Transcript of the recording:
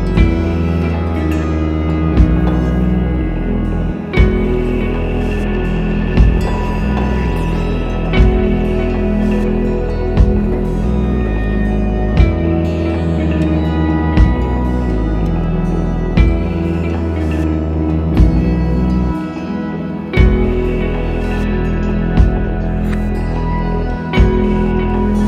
(no speech)